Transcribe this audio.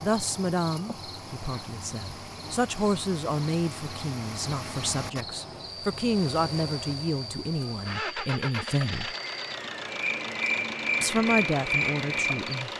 "Thus, madame," he promptly said, "such horses are made for kings, not for subjects. For kings ought never to yield to anyone in anything. It's from my death in order to